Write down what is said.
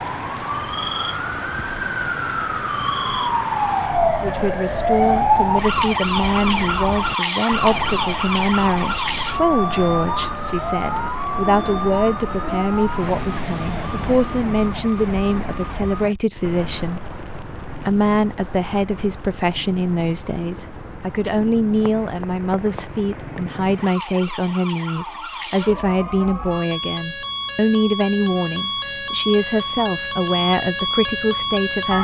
which would restore to liberty the man who was the one obstacle to my marriage. "Well, George," she said, without a word to prepare me for what was coming. The porter mentioned the name of a celebrated physician, a man at the head of his profession in those days. I could only kneel at my mother's feet and hide my face on her knees, as if I had been a boy again. No need of any warning. She is herself aware of the critical state of her